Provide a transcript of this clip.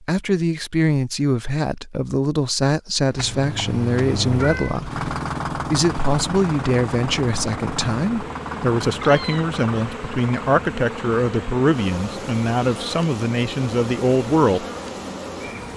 After the experience you have had of the little satisfaction there is in wedlock, is it possible you dare venture a second time? There was a striking resemblance between the architecture of the Peruvians and that of some of the nations of the Old World.